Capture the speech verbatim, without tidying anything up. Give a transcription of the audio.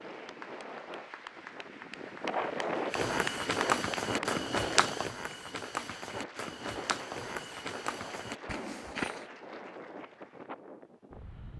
(no speech)